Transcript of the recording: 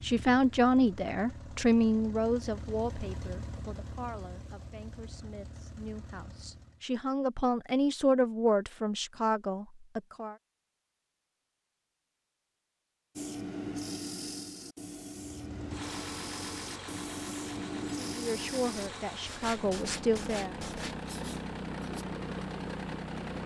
She found Johnny there, trimming rows of wallpaper for the parlor of Banker Smith's new house. She hung upon any sort of word from Chicago, a card. To reassure her that Chicago was still there.